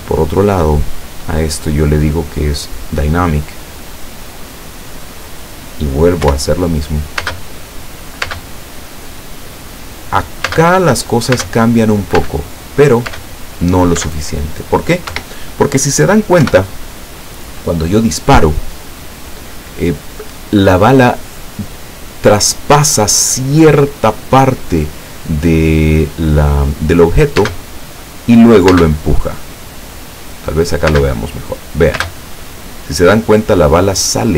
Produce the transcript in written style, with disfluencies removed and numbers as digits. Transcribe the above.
Por otro lado, a esto yo le digo que es dynamic y vuelvo a hacer lo mismo. Acá las cosas cambian un poco, pero no lo suficiente. ¿Por qué? Porque si se dan cuenta, cuando yo disparo, la bala traspasa cierta parte del objeto y luego lo empuja. Tal vez acá lo veamos mejor. Vean, si se dan cuenta, la bala sale